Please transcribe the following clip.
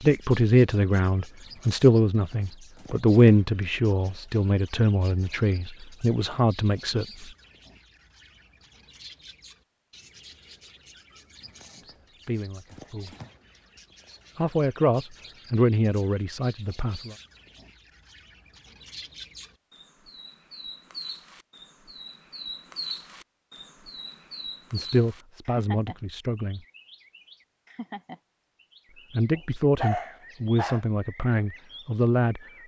Dick put his ear to the ground, and still there was nothing, but the wind, to be sure, still made a turmoil in the trees, and it was hard to make certain. Feeling like a fool. Halfway across, and when he had already sighted the path, and still spasmodically struggling, and Dick bethought him, with something like a pang, of the lad